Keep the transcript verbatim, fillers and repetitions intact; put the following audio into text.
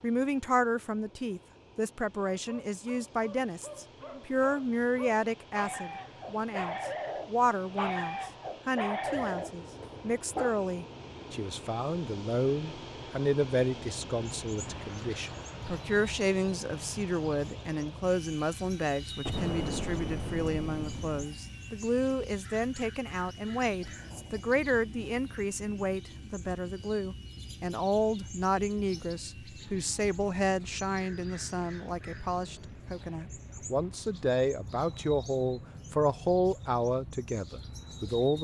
Removing tartar from the teeth. This preparation is used by dentists. Pure muriatic acid, one ounce. Water, one ounce. Honey, two ounces. Mix thoroughly. She was found alone and in a very disconsolate condition. Procure shavings of cedar wood and enclose in muslin bags which can be distributed freely among the clothes. The glue is then taken out and weighed. The greater the increase in weight, the better the glue. An old, nodding negress, whose sable head shined in the sun like a polished coconut. Once a day about your hall for a whole hour together, with all the